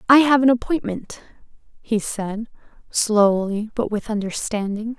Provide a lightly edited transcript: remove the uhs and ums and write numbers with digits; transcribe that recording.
I have an appointment, he said, slowly but with understanding.